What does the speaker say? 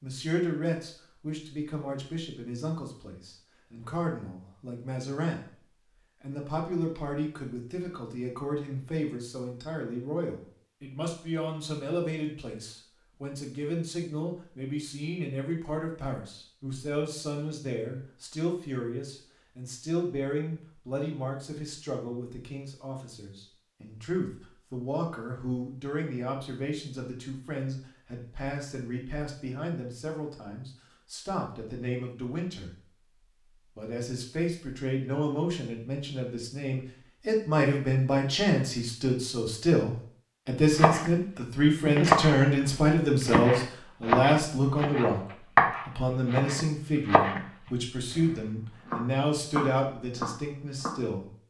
Monsieur de Retz wished to become archbishop in his uncle's place, and cardinal, like Mazarin, and the popular party could with difficulty accord him favors so entirely royal. It must be on some elevated place, whence a given signal may be seen in every part of Paris. Roussel's son was there, still furious, and still bearing bloody marks of his struggle with the king's officers. In truth, the walker, who, during the observations of the two friends, had passed and repassed behind them several times, stopped at the name of De Winter. But as his face betrayed no emotion at mention of this name, it might have been by chance he stood so still. At this instant the three friends turned, in spite of themselves, a last look on the rock, upon the menacing figure which pursued them, and now stood out with its distinctness still.